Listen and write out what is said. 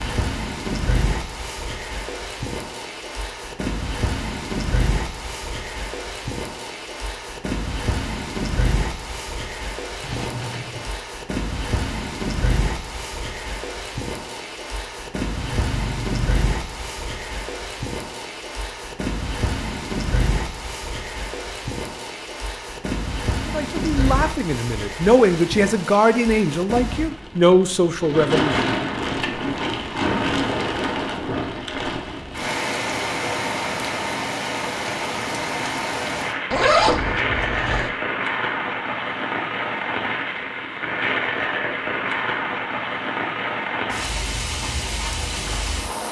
She'll be laughing in a minute, knowing that she has a guardian angel like you. No social revolution.